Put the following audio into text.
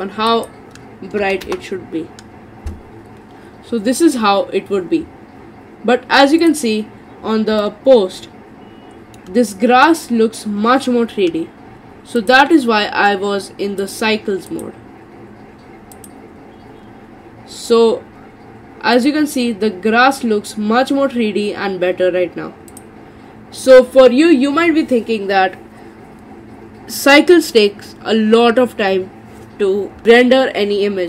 on how bright it should be. So this is how it would be. But as you can see on the post, this grass looks much more 3D. So that is why I was in the cycles mode. So as you can see, the grass looks much more 3D and better right now. So for you, you might be thinking that cycles takes a lot of time to render any image.